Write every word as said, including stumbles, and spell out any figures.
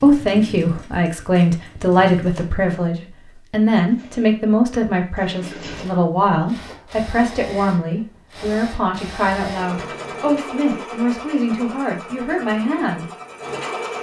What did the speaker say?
"Oh, thank you," I exclaimed, delighted with the privilege. And then, to make the most of my precious little while, I pressed it warmly, whereupon she cried out loud, "Oh, Smith, you are squeezing too hard. You hurt my hand."